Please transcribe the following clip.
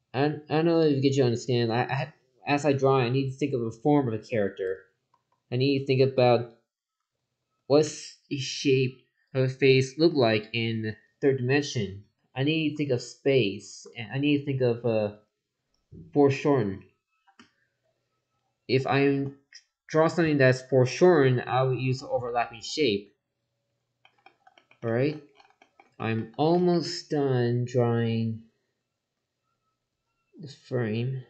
I don't know if you get you understand. As I draw, I need to think of a form of a character. I need to think about what's the shape of a face look like in third dimension. I need to think of space, and I need to think of foreshortened. If I draw something that's foreshortened, I will use overlapping shape. Alright, I'm almost done drawing the frame.